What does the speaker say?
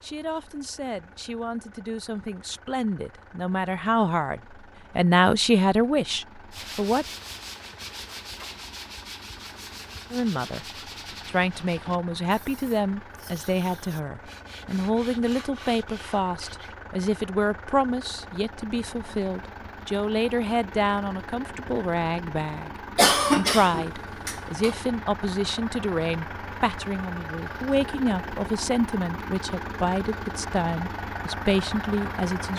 She had often said she wanted to do something splendid, no matter how hard. And now she had her wish. For what? Her mother, trying to make home as happy to them as they had to her, and holding the little paper fast, as if it were a promise yet to be fulfilled. Jo laid her head down on a comfortable rag bag and cried, as if in opposition to the rain pattering on the wood, waking up of a sentiment which had bided its time as patiently as its